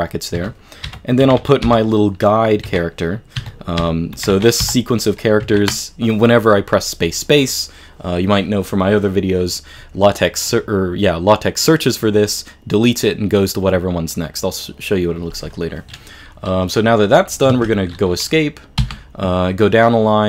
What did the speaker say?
brackets there. And then I'll put my little guide character. So this sequence of characters, whenever I press space, you might know from my other videos, LaTeX searches for this, deletes it, and goes to whatever one's next. I'll show you what it looks like later. So now that that's done, we're going to go escape, go down a line.